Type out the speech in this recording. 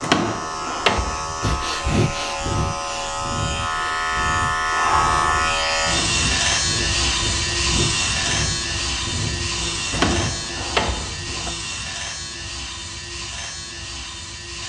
(no speech)